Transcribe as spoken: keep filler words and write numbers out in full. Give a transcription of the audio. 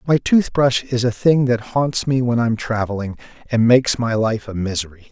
My toothbrush is a thing that haunts me when I'm traveling and makes my life a misery.